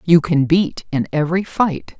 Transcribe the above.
You can beat in every fight.